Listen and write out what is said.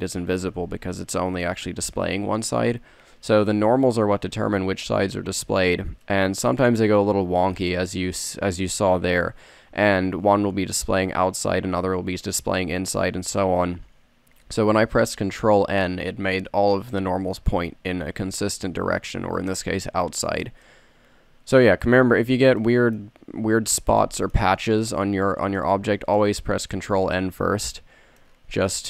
is invisible because it's only actually displaying one side. So the normals are what determine which sides are displayed, and sometimes they go a little wonky as you saw there, and one will be displaying outside, another will be displaying inside, and so on. So when I pressed Control N, it made all of the normals point in a consistent direction, or in this case outside. So yeah, remember, if you get weird spots or patches on your object, always press Control N first, just